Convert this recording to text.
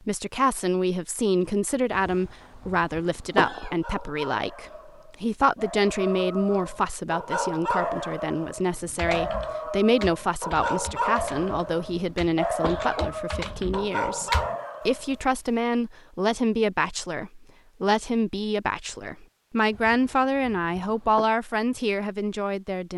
Mr. Casson, we have seen, considered Adam rather lifted up and peppery-like. He thought the gentry made more fuss about this young carpenter than was necessary. They made no fuss about Mr. Casson, although he had been an excellent butler for 15 years. If you trust a man, let him be a bachelor. Let him be a bachelor. My grandfather and I hope all our friends here have enjoyed their dinner.